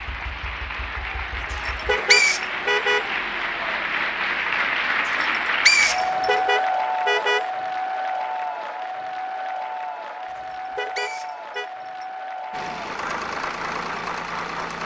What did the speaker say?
(no speech)